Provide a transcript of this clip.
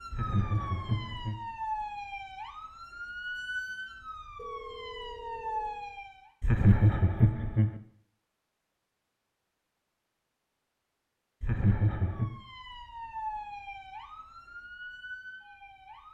(no speech)